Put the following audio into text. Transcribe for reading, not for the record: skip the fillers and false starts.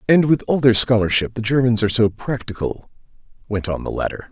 And with all their scholarship, the Germans are so practical, went on the letter.